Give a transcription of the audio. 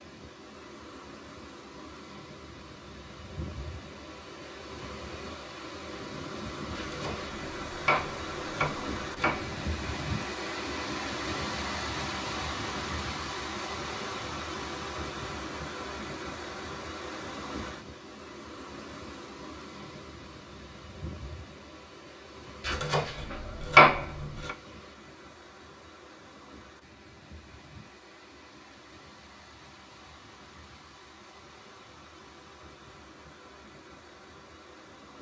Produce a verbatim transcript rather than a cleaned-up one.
(no speech)